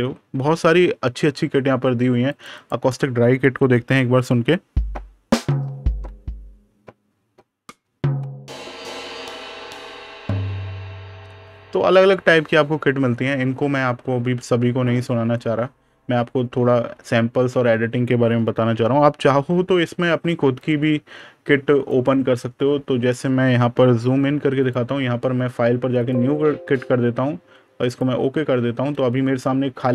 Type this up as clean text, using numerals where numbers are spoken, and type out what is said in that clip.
हो। बहुत सारी अच्छी किट यहाँ पर दी हुई हैं। अकॉस्टिक ड्राई किट को देखते हैं एक बार सुन के। तो अलग अलग टाइप की आपको किट मिलती हैं। इनको मैं आपको अभी सभी को नहीं सुनाना चाह रहा, मैं आपको थोड़ा सैम्पल्स और एडिटिंग के बारे में बताना चाह रहा हूँ। आप चाहो तो इसमें अपनी खुद की भी किट ओपन कर सकते हो। तो जैसे मैं यहाँ पर जूम इन करके दिखाता हूँ, यहाँ पर मैं फाइल पर जाके न्यू किट कर देता हूँ और इसको मैं ओके कर देता हूँ। तो अभी मेरे सामने खाली